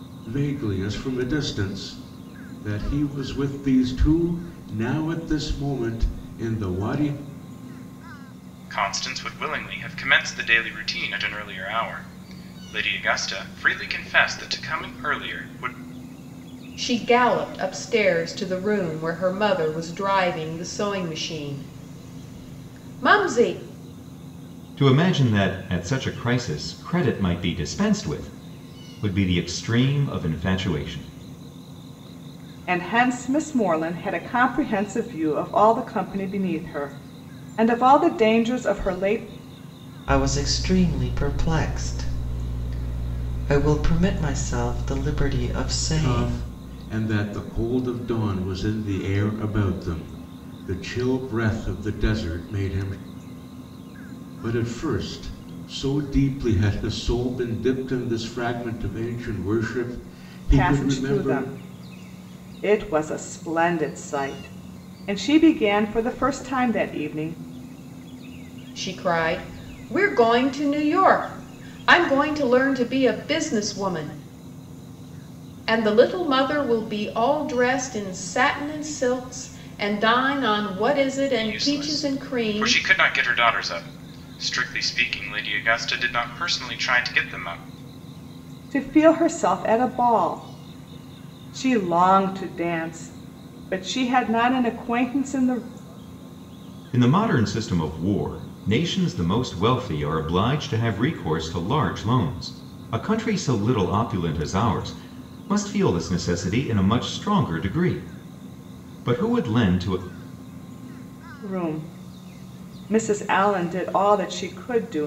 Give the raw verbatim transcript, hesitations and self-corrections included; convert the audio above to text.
vaguely as from a distance, that he was with these two now at this moment in the Wadi. Constance would willingly have commenced the daily routine at an earlier hour. Lady Augusta freely confessed that to coming earlier would... She galloped upstairs to the room where her mother was driving the sewing machine. Mumsy! To imagine that, at such a crisis, credit might be dispensed with, would be the extreme of infatuation. And hence Miss Moreland had a comprehensive view of all the company beneath her, and of all the dangers of her late... I was extremely perplexed. I will permit myself the liberty of saying... and that the cold of dawn was in the air about them. The chill breath of the desert made him... But at first, so deeply had his soul been dipped in this fragment of ancient worship, he could remember... through them. It was a splendid sight, and she began for the first time that evening. She cried, "We're going to New York. I'm going to learn to be a businesswoman. And the little mother will be all dressed in satin and silks and dine on what is it and Useless, peaches and cream." For she could not get her daughters up. Strictly speaking, Lady Augusta did not personally try to get them up. To feel herself at a ball. She longed to dance, but she had not an acquaintance in the... In the modern system of war, nations the most wealthy are obliged to have recourse to large loans. A country so little opulent as ours must feel this necessity in a much stronger degree. But who would lend to a room? Missus Allen did all that she could do